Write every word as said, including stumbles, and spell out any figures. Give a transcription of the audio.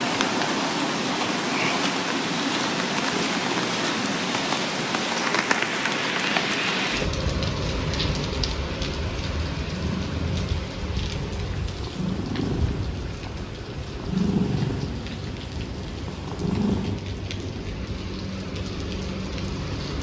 (no speech)